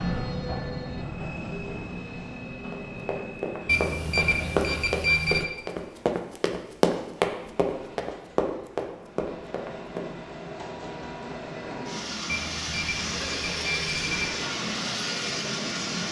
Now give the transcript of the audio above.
(no speech)